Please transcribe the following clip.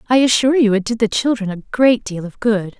I assure you it did the children a great deal of good.